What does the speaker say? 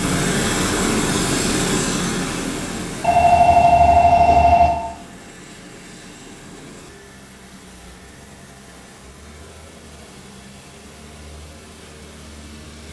(no speech)